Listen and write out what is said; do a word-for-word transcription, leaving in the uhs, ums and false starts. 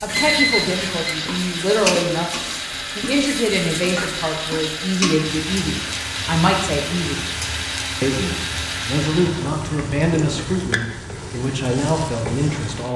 of technical difficulty can mean literally nothing. The intricate and evasive parts were easy to do, easy. I might say easy. Resolute not to abandon a scrutiny in which I now felt an interest all